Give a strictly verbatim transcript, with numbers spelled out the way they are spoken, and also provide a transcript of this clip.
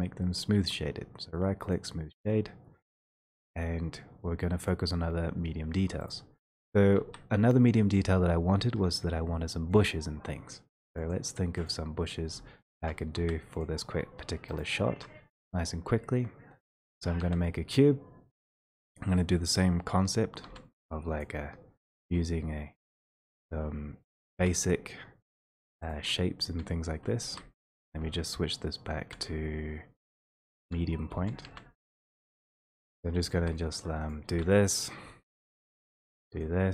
make them smooth shaded. So right click, smooth shade, and we're going to focus on other medium details. So another medium detail that I wanted was that I wanted some bushes and things. So let's think of some bushes I could do for this quick particular shot, nice and quickly. So I'm going to make a cube. I'm going to do the same concept of like a, using a um, basic uh, shapes and things like this. Let me just switch this back to medium point. So I'm just going to just um, do this, do this.